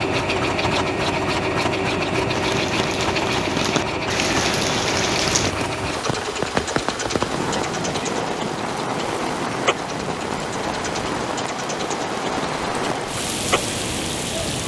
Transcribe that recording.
(no speech)